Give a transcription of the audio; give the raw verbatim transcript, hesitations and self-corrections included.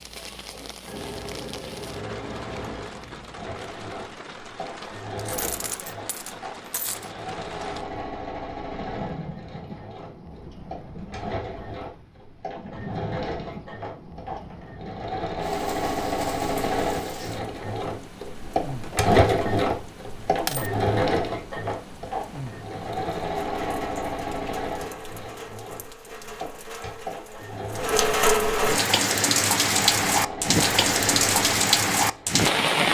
(no speech)